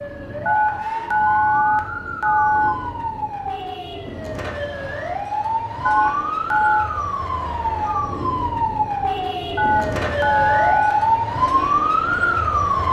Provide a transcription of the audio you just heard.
(no speech)